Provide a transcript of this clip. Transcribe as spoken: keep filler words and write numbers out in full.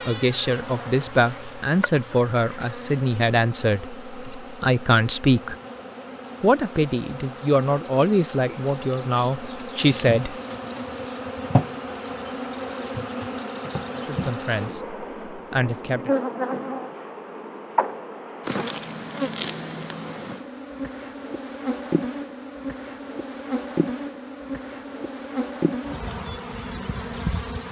a gesture of despair, answered for her as Sydney had answered. "I can't speak." "What a pity it is you are not always like what you are now," she said. Said some friends, and have kept it.